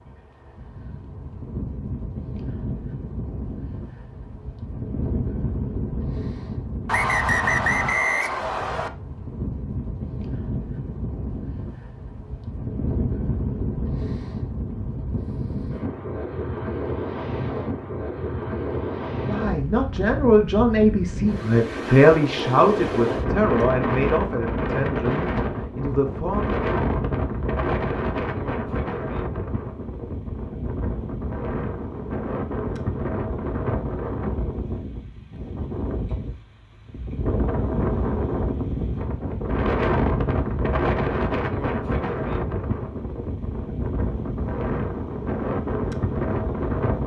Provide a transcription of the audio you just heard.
Not General John ABC, who had fairly shouted with terror and made off at a tangent into the fog.